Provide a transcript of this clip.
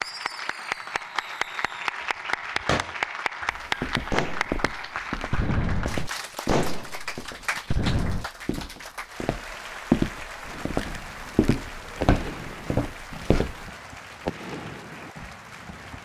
(no speech)